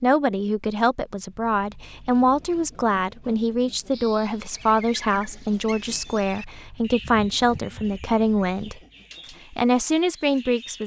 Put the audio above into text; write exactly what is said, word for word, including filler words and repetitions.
Nobody who could help it was abroad, and Walter was glad when he reached the door of his father's house in George's Square and could find shelter from the cutting wind. And as soon as Green Breeks was